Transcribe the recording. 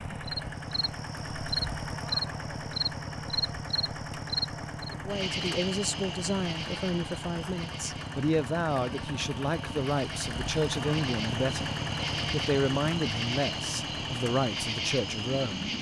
Way to the irresistible desire, if only for 5 minutes. But he avowed that he should like the rites of the Church of England better, if they reminded him less of the rites of the Church of Rome.